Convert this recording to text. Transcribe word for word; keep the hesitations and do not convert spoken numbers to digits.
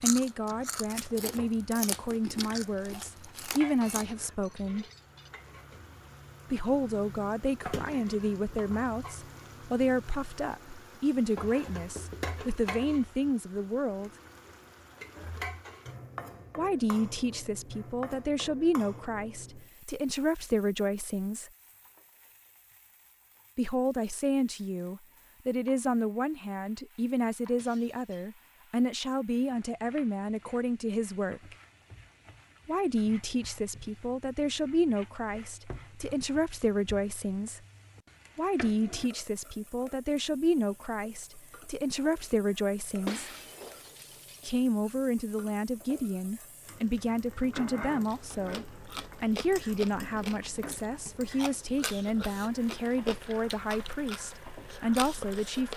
And may God grant that it may be done according to my words, even as I have spoken. Behold, O God, they cry unto thee with their mouths, while they are puffed up, even to greatness, with the vain things of the world. Why do you teach this people that there shall be no Christ, to interrupt their rejoicings? Behold, I say unto you, that it is on the one hand, even as it is on the other, and it shall be unto every man according to his work. Why do you teach this people that there shall be no Christ, to interrupt their rejoicings? Why do you teach this people that there shall be no Christ, to interrupt their rejoicings? Came over into the land of Gideon, and began to preach unto them also. And here he did not have much success, for he was taken and bound and carried before the high priest, and also the chief